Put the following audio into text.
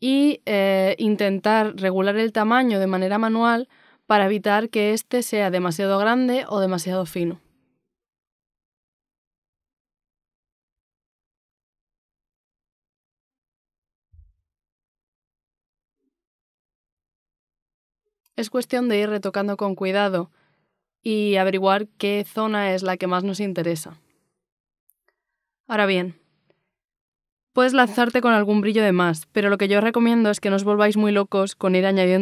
y intentar regular el tamaño de manera manual para evitar que éste sea demasiado grande o demasiado fino. Es cuestión de ir retocando con cuidado y averiguar qué zona es la que más nos interesa. Ahora bien, puedes lanzarte con algún brillo de más, pero lo que yo recomiendo es que no os volváis muy locos con ir añadiendo